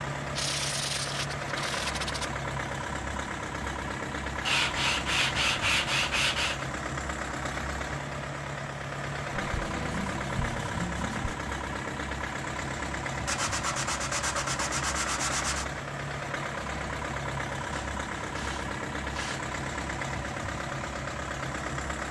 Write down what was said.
(no speech)